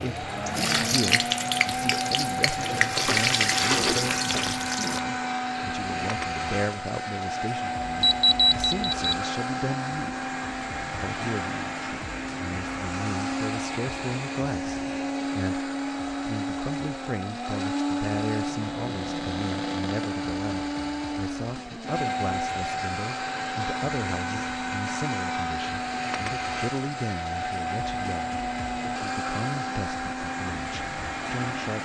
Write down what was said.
Bear without molestation. The same service shall be done to you. For here there is scarcely any glass, and through the crumbling frames by which the bad air seemed always to come in and never to go out, I saw through other glassless windows into other houses in a similar condition, and looked giddily down into a wretched yard, which was the common dust heap of the village, turned sharp